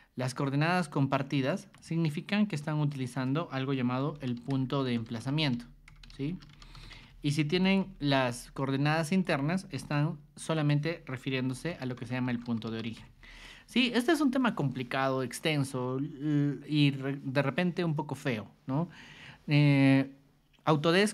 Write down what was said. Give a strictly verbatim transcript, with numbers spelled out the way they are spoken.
Las coordenadas compartidas significan que están utilizando algo llamado el punto de emplazamiento, ¿sí? Y si tienen las coordenadas internas, están solamente refiriéndose a lo que se llama el punto de origen. Sí, este es un tema complicado, extenso y de repente un poco feo, ¿no? Eh, Autodesk